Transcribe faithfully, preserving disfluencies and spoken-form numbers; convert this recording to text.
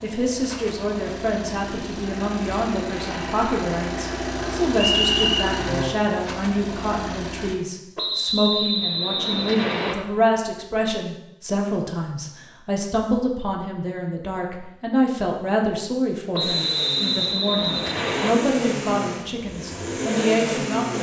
If his sisters or their friends happened to be among the onlookers on popular nights, Sylvester stood back in the shadow under the cottonwood trees, smoking and watching William with a harassed expression. Several times I stumbled upon him there in the dark, and I felt rather sorry for him, even in the morning. Nobody had caught any chickens, and the eggs had not been